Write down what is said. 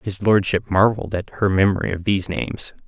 His lordship marveled at her memory of these names.